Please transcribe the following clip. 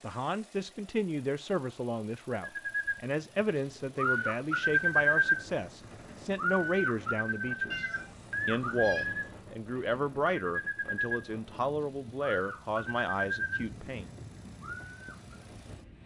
The Hans discontinued their service along this route, and as evidence that they were badly shaken by our success, sent no raiders down the beaches. End wall, and grew ever brighter until its intolerable glare caused my eyes acute pain.